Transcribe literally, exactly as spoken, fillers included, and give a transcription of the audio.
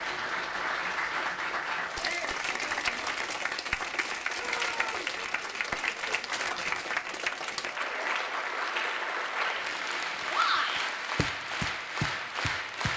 (no speech)